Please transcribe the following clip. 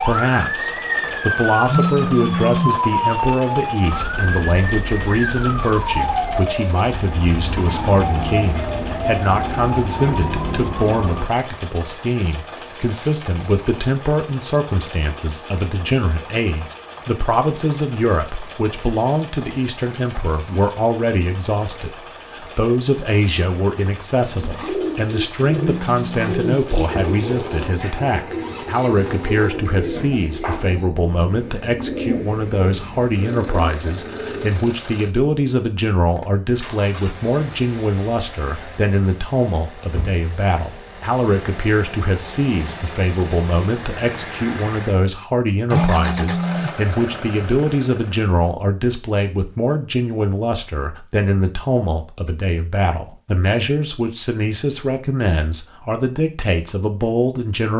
Perhaps the philosopher who addresses the Emperor of the East in the language of reason and virtue, which he might have used to a Spartan king, had not condescended to form a practicable scheme consistent with the temper and circumstances of a degenerate age. The provinces of Europe which belonged to the Eastern Emperor were already exhausted. Those of Asia were inaccessible, and the strength of Constantinople had resisted his attack. Alaric appears to have seized the favorable moment to execute one of those hardy enterprises in which the abilities of a general are displayed with more genuine luster than in the tumult of a day of battle. Alaric appears to have seized the favorable moment to execute one of those hardy enterprises in which the abilities of a general are displayed with more genuine luster than in the tumult of a day of battle. The measures which Synesius recommends are the dictates of a bold and generous